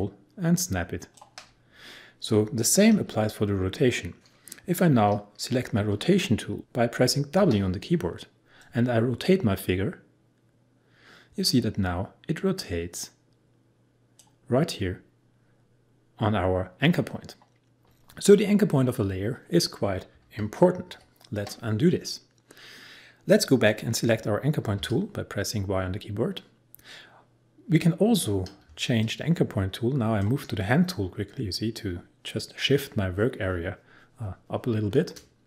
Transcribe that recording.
and snap it. So the same applies for the rotation. If I now select my rotation tool by pressing W on the keyboard and I rotate my figure, you see that now it rotates right here on our anchor point. So the anchor point of a layer is quite important. Let's undo this. Let's go back and select our anchor point tool by pressing Y on the keyboard. We can also change the anchor point tool. Now I move to the hand tool quickly, you see, to just shift my work area up a little bit.